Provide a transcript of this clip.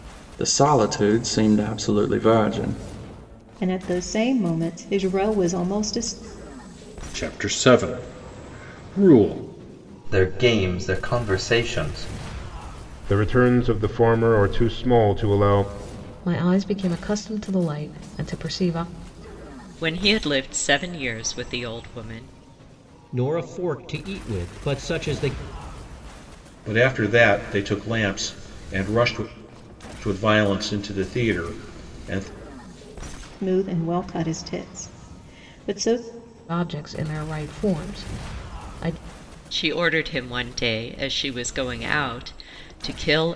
The solitude seemed absolutely virgin. And at those same moments, Israel was almost as... Chapter 7. Rule. Their games, their conversations. The returns of the former are too small to allow... My eyes became accustomed to the light, and to perceive... When he had lived 7 years with the old woman. Nor a fork to eat with, but such as they... But after that, they took lamps, and rushed with violence into the theater, and... Smooth and well cut as tits. But so... Objects in their right forms. She ordered him one day, as she was going out, to kill